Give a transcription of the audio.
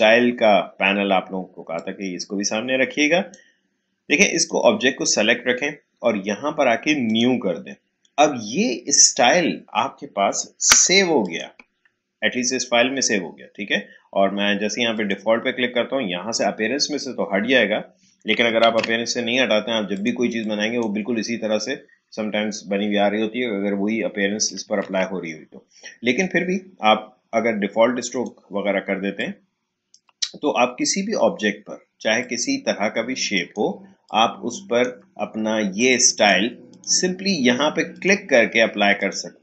Style का panel आप लोगों को कहा था कि इसको भी सामने रखिएगा। देखें, इसको ऑब्जेक्ट को सेलेक्ट रखें और यहाँ पर आके न्यू कर दें। अब ये स्टाइल आपके पास सेव हो गया, एटलीस्ट इस फाइल में सेव हो गया, ठीक है। और मैं जैसे यहाँ पे डिफॉल्ट पे क्लिक करता हूँ, यहाँ से अपीयरेंस में से तो हट जाएगा, लेकिन अगर आप अपीयरेंस से नहीं हटाते हैं, आप जब भी कोई चीज़ बनाएंगे वो बिल्कुल इसी तरह से समटाइम्स बनी हुई आ रही होती है, अगर वही अपीयरेंस इस पर अप्लाई हो रही हुई तो। लेकिन फिर भी आप अगर डिफॉल्ट स्ट्रोक वगैरह कर देते हैं तो आप किसी भी ऑब्जेक्ट पर, चाहे किसी तरह का भी शेप हो, आप उस पर अपना ये स्टाइल सिंपली यहाँ पे क्लिक करके अप्लाई कर सकते हैं।